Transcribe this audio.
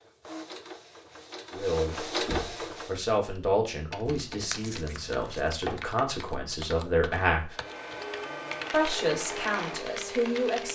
will or self-indulgent always deceive themselves as to the consequences of their act. Precious Countess, whom you